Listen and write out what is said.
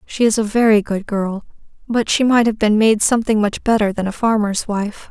She is a very good girl, but she might have been made something much better than a farmer's wife.